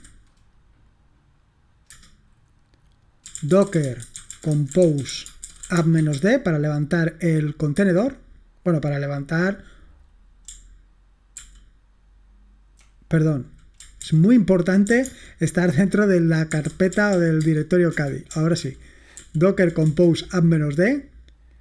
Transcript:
Docker compose app-d para levantar el contenedor. Bueno, para levantar... Perdón. Es muy importante estar dentro de la carpeta o del directorio Kadi. Ahora sí. Docker compose app-d.